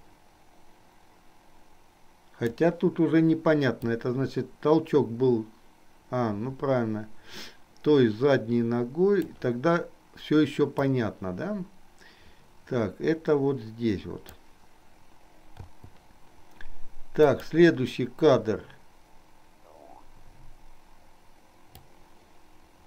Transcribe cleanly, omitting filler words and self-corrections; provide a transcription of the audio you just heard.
Хотя тут уже непонятно. Это значит толчок был... ну правильно. То есть задней ногой. Тогда все еще понятно, да? Так, это вот здесь вот. Так, следующий кадр.